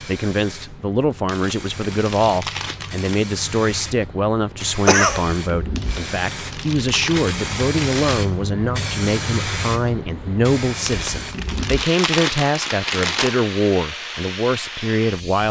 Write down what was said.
They convinced the little farmers it was for the good of all, and they made the story stick well enough to swing the farm vote. In fact, he was assured that voting alone was enough to make him a fine and noble citizen. They came to their task after a bitter war and the worst period of wild